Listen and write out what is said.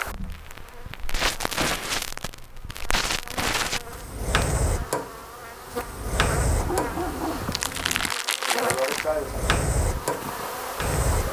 (no speech)